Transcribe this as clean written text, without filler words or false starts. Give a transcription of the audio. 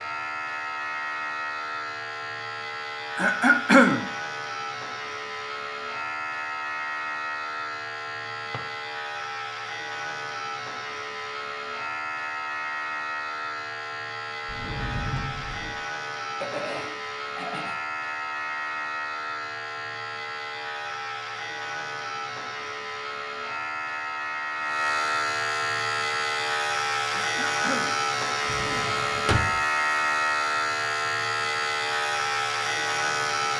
(no speech)